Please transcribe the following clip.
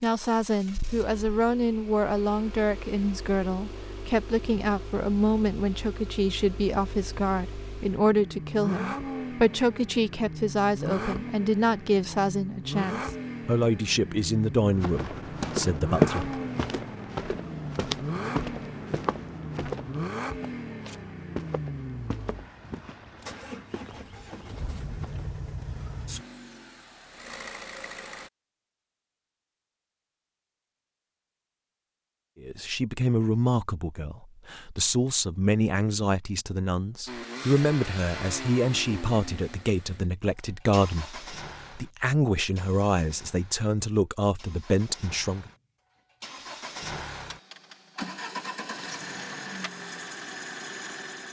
Malsazin, who as a ronin wore a long dirk in his girdle, kept looking out for a moment when Chokichi should be off his guard in order to kill him, but Chokichi kept his eyes open and did not give Sazin a chance. "Her ladyship is in the dining room," said the butler. She became a remarkable girl, the source of many anxieties to the nuns, who remembered her as he and she parted at the gate of the neglected garden, the anguish in her eyes as they turned to look after the bent and shrunken.